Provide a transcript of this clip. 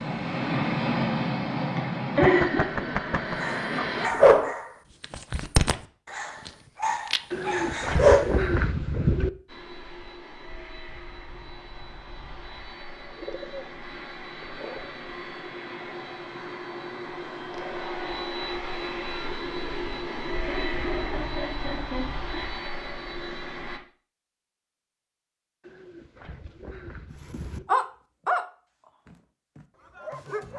(no speech)